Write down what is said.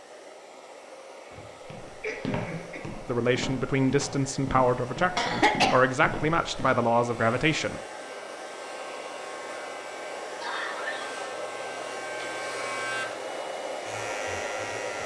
The relation between distance and power of attraction are exactly matched by the laws of gravitation.